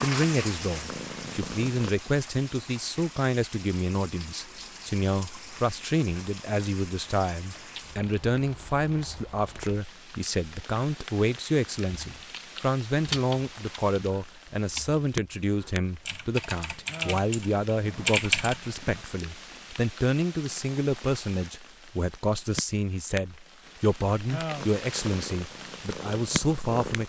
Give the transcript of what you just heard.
can ring at his door. If you please and request him to be so kind as to give me an audience. Signor Frastrini did as he was desired, and returning 5 minutes after, he said, "The Count awaits your Excellency." Franz went along the corridor, and a servant introduced him to the Count, while with the other he took off his hat respectfully. Then turning to the singular personage who had caused this scene, he said, "Your pardon, your Excellency, but I was so far from